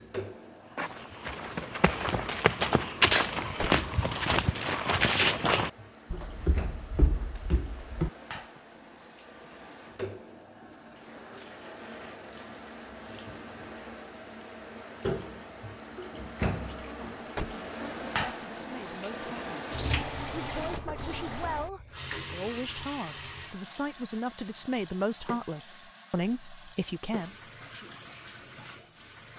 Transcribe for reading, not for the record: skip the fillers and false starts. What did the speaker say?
They all wished hard, but the sight was enough to dismay the most heartless. If you can.